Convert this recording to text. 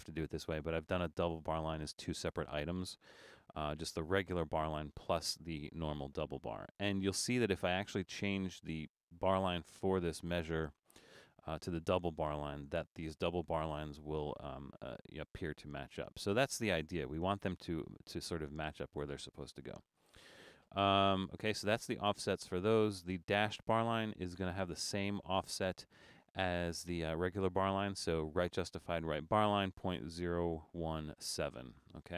to do it this way, but I've done a double bar line as 2 separate items, just the regular bar line plus the normal double bar. And you'll see that if I actually change the bar line for this measure to the double bar line, that these double bar lines will appear to match up. So that's the idea. We want them to sort of match up where they're supposed to go. Okay, so that's the offsets for those. The dashed bar line is going to have the same offset as the regular bar line, so right justified right bar line 0.017. Okay.